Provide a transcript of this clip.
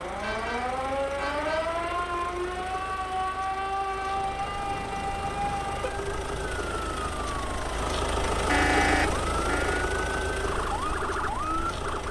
(no speech)